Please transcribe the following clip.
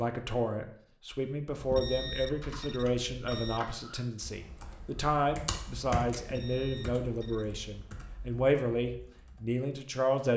like a torrent, sweeping before them every consideration of an opposite tendency. The time, besides, admitted of no deliberation; and Waverley, kneeling to Charles